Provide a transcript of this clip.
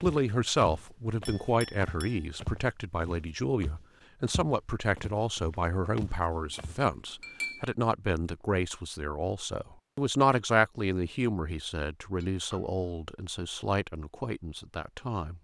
Lily herself would have been quite at her ease, protected by Lady Julia, and somewhat protected also by her own powers of fence, had it not been that Grace was there also. It was not exactly in the humor, he said, to renew so old and so slight an acquaintance at that time.